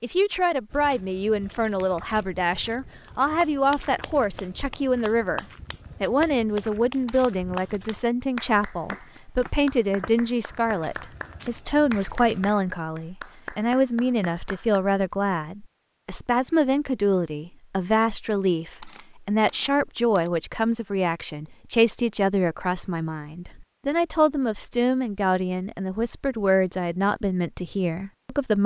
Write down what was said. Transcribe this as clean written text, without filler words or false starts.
If you try to bribe me, you infernal little haberdasher, I'll have you off that horse and chuck you in the river." At one end was a wooden building like a dissenting chapel, but painted a dingy scarlet. His tone was quite melancholy, and I was mean enough to feel rather glad. A spasm of incredulity, a vast relief, and that sharp joy which comes of reaction chased each other across my mind. Then I told them of Stumm and Gaudian and the whispered words I had not been meant to hear. I spoke of the